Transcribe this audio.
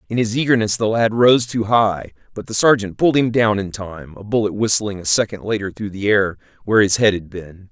In his eagerness, the lad rose too high, but the sergeant pulled him down in time, a bullet whistling a second later through the air where his head had been.